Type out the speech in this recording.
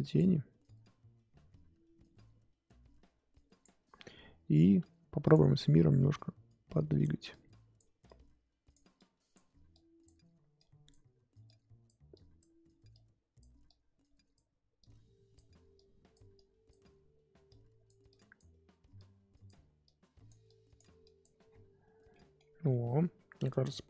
тени. И попробуем с миром немножко подвигать. О, мне кажется,